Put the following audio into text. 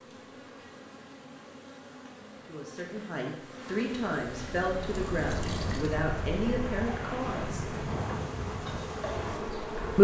who a certain height 3 times fell to the ground without any apparent cause.